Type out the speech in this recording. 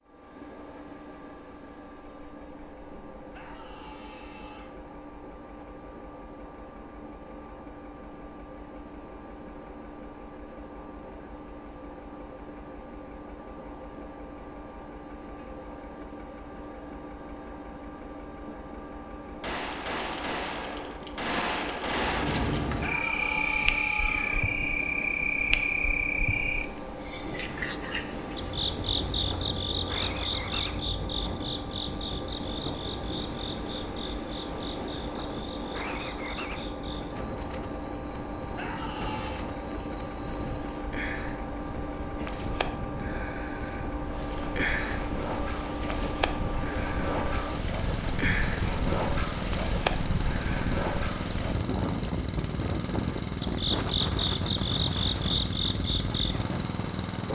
(no speech)